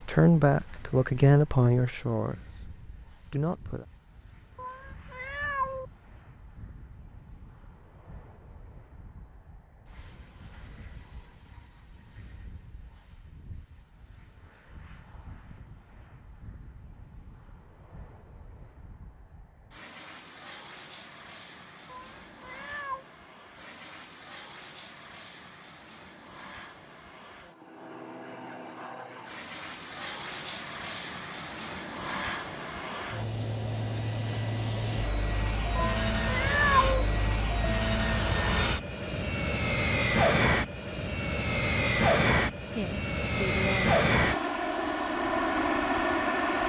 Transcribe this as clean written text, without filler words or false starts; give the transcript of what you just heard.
Turn back to look again upon your shores. Do not put